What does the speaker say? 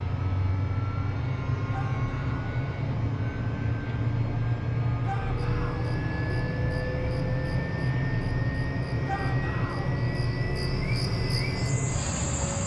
(no speech)